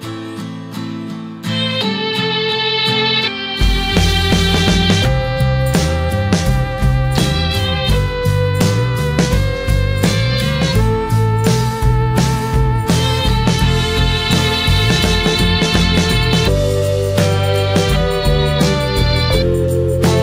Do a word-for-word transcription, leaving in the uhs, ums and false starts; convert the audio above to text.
(no speech)